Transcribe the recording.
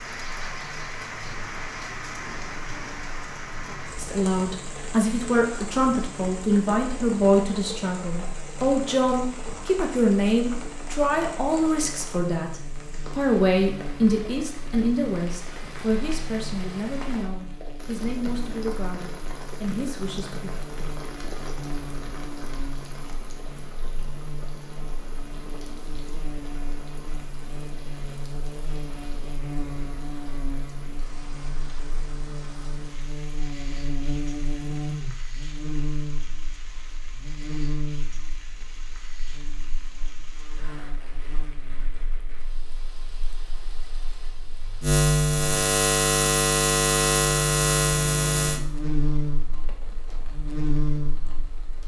Aloud, as if it were a trumpet call to invite her boy to the struggle. "Oh, John, keep up your name, try all risks for that." Far away, in the east and in the west, where his person would never be known, his name was to be regarded, and his wishes to be